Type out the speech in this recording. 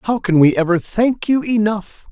How can we ever thank you enough?